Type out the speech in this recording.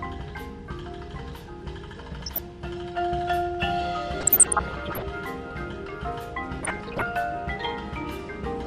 (no speech)